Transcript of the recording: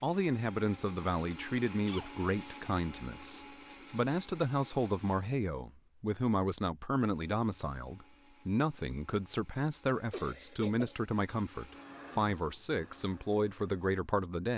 All the inhabitants of the valley treated me with great kindness; but as to the household of Marheyo, with whom I was now permanently domiciled, nothing could surpass their efforts to minister to my comfort, 5 or 6 employed for the greater part of the day.